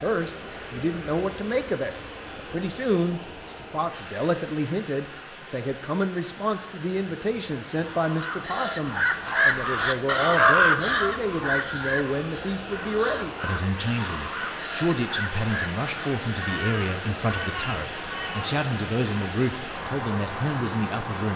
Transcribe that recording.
First, he didn't know what to make of it. But pretty soon, Mr. Fox delicately hinted that they had come in response to the invitation sent by Mr. Possum, and that as they were all very hungry, they would like to know when the feast would be ready. But Enchanted, Shoreditch and Paddington rushed forth into the area in front of the turret, and shouting to those on the roof, told them that Hill was in the upper room